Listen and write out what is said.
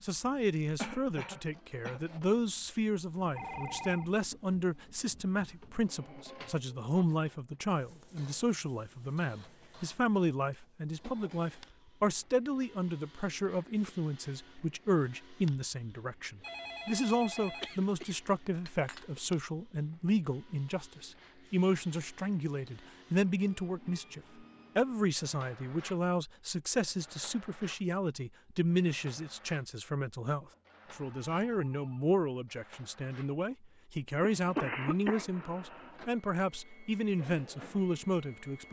Society has further to take care that those spheres of life which stand less under systematic principles, such as the home life of the child and the social life of the man, his family life and his public life, are steadily under the pressure of influences which urge in the same direction. This is also the most destructive effect of social and legal injustice. Emotions are strangulated and then begin to work mischief. Every society which allows successes to superficiality diminishes its chances for mental health. Natural desire and no moral objections stand in the way. He carries out that meaningless impulse and perhaps even invents a foolish motive to explain